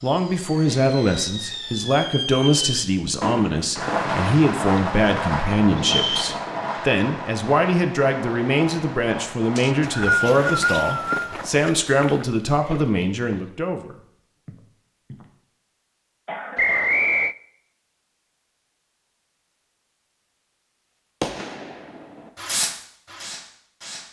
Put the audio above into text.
Long before his adolescence, his lack of domesticity was ominous, and he had formed bad companionships. Then, as Whitey had dragged the remains of the branch from the manger to the floor of the stall, Sam scrambled to the top of the manger and looked over.